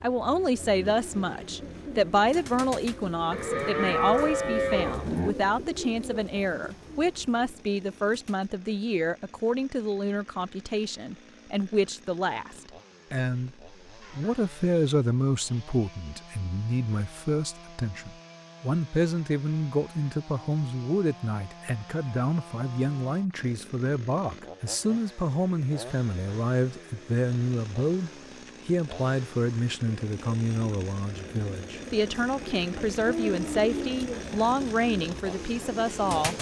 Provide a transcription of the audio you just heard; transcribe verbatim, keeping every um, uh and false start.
I will only say thus much, that by the vernal equinox it may always be found, without the chance of an error, which must be the first month of the year according to the lunar computation, and which the last. And what affairs are the most important and need my first attention? One peasant even got into Pahom's wood at night and cut down five young lime trees for their bark. As soon as Pahom and his family arrived at their new abode, he applied for admission into the commune of a large village. The Eternal King preserve you in safety, long reigning for the peace of us all,